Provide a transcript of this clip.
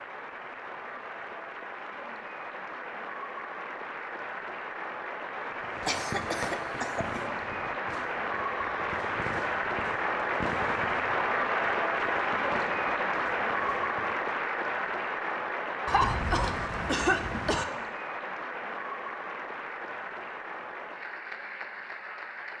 (no speech)